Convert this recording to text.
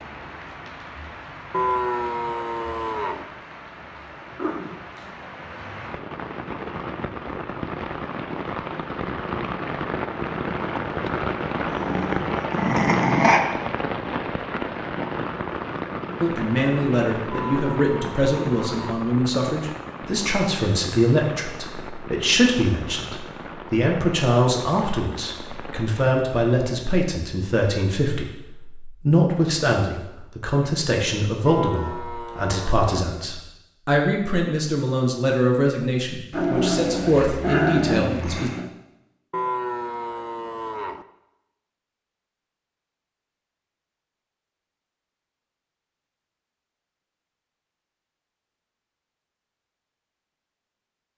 And manly letter that you have written to President Wilson on women's suffrage? This transference of the electorate, it should be mentioned, the Emperor Charles afterwards confirmed by letters patent in 1350, notwithstanding the contestation of Voldemar and his partisans. I reprint Mr. Malone's letter of resignation, which sets forth in detail his position.